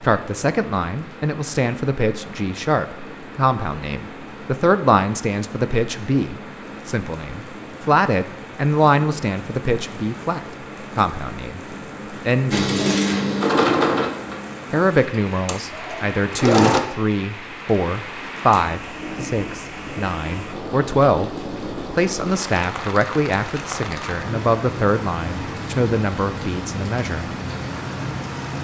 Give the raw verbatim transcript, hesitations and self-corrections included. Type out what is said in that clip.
Sharp the second line, and it will stand for the pitch G sharp, compound name. The third line stands for the pitch B, simple name. Flat it, and the line will stand for the pitch B flat, compound name. N B. Arabic numerals, either two, three, four, five, six, nine, or twelve, placed on the staff directly after the signature and above the third line, show the number of beats in the measure.